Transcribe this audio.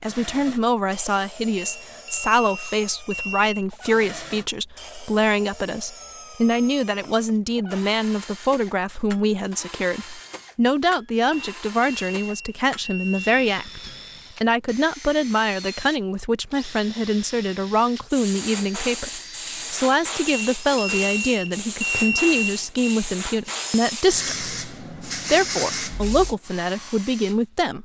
As we turned him over I saw a hideous, sallow face with writhing, furious features glaring up at us, and I knew that it was indeed the man of the photograph whom we had secured. No doubt the object of our journey was to catch him in the very act, and I could not but admire the cunning with which my friend had inserted a wrong clue in the evening paper, so as to give the fellow the idea that he could continue his scheme with impunity. And at distance, therefore, a local fanatic would begin with them,